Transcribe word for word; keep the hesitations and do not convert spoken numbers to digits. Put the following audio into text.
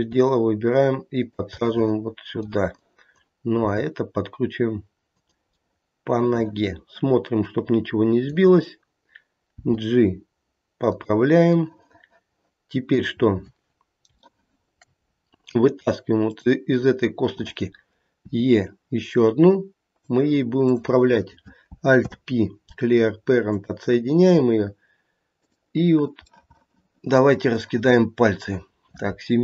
дело выбираем и подсаживаем вот сюда. Ну а это подкручиваем по ноге. Смотрим, чтобы ничего не сбилось. G поправляем. Теперь что? Вытаскиваем вот из этой косточки E еще одну. Мы ей будем управлять. Alt-P, Clear Parent, отсоединяем ее. И вот давайте раскидаем пальцы. Так,